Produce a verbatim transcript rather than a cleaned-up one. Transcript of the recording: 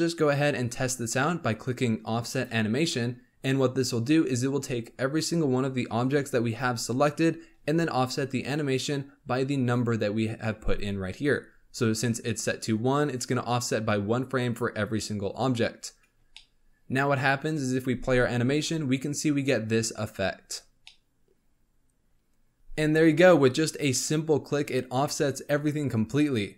Just go ahead and test this out by clicking offset animation, and what this will do is it will take every single one of the objects that we have selected and then offset the animation by the number that we have put in right here. So since it's set to one, it's going to offset by one frame for every single object. Now what happens is if we play our animation, we can see we get this effect. And there you go, with just a simple click, it offsets everything completely.